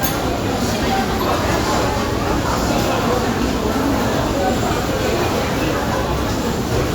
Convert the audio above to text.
(no speech)